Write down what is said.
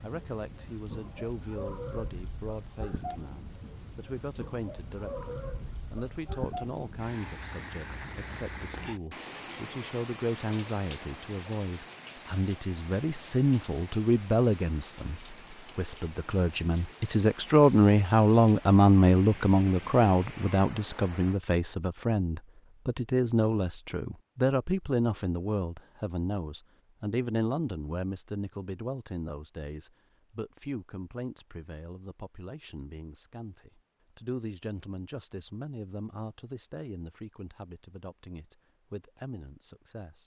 I recollect he was a jovial, ruddy, broad-faced man, that we got acquainted directly, and that we talked on all kinds of subjects except the school, which he showed a great anxiety to avoid. "And it is very sinful to rebel against them," whispered the clergyman. "It is extraordinary how long a man may look among the crowd without discovering the face of a friend, but it is no less true. There are people enough in the world, heaven knows, and even in London, where Mr. Nickleby dwelt in those days, but few complaints prevail of the population being scanty. To do these gentlemen justice, many of them are to this day in the frequent habit of adopting it, with eminent success.